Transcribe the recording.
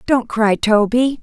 Don't cry, Toby.